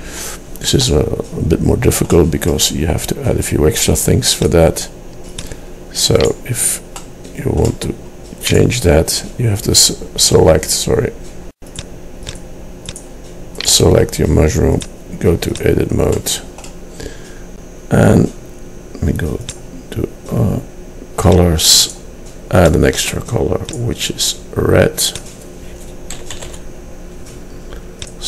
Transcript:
This is a bit more difficult because you have to add a few extra things for that. So if you want to change that, you have to select your mushroom, go to edit mode, and we go to colors, add an extra color which is red.